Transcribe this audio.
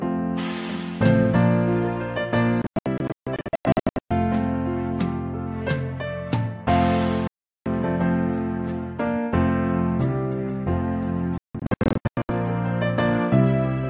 (no speech)